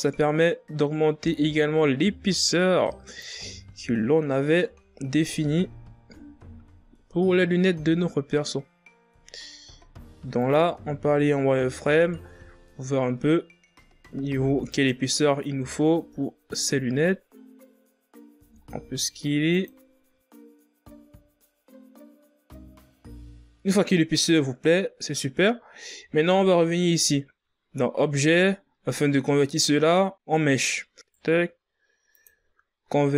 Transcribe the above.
Ça permet d'augmenter également l'épaisseur que l'on avait définie pour la lunette de notre perso. Donc là, on peut aller en wireframe pour voir un peu niveau quelle épaisseur il nous faut pour ces lunettes. On peut scaler. Une fois que l'épaisseur vous plaît, c'est super. Maintenant, on va revenir ici dans Objet afin de convertir cela en mèche. Tac. Convertir